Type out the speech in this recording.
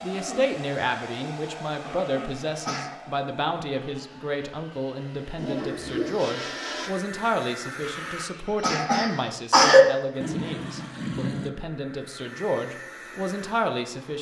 The estate near Aberdeen, which my brother possesses by the bounty of his great-uncle independent of Sir George, was entirely sufficient to support him and my sister in elegance and ease, for independent of Sir George was entirely sufficient